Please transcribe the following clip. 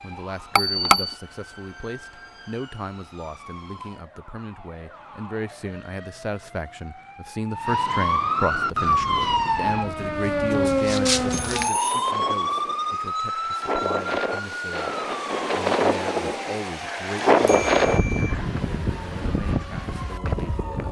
When the last girder was thus successfully placed, no time was lost in linking up the permanent way, and very soon I had the satisfaction of seeing the first train cross the finished work. The animals did a great deal of damage to the herds of sheep and goats, which were kept to supply the commissary, and the air was always a great deal of